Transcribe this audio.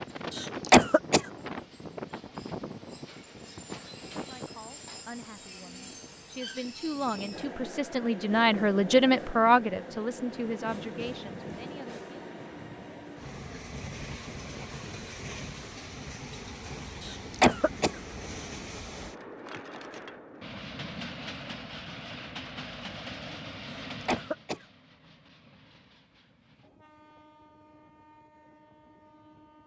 Who do I call? Unhappy woman. She has been too long and too persistently denied her legitimate prerogative to listen to his objurgations with any other feeling.